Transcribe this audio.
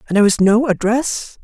and there was no address.